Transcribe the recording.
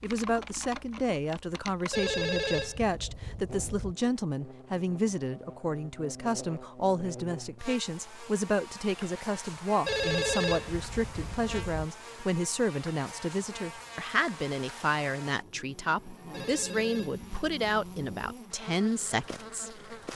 It was about the second day after the conversation we have just sketched that this little gentleman, having visited, according to his custom, all his domestic patients, was about to take his accustomed walk in his somewhat restricted pleasure grounds when his servant announced a visitor. If there had been any fire in that treetop, this rain would put it out in about 10 seconds.